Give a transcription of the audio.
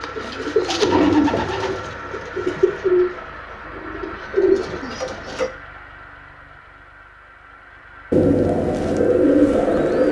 (no speech)